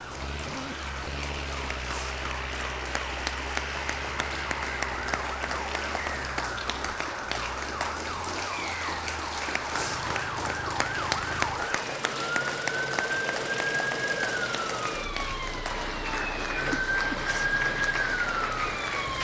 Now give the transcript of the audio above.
(no speech)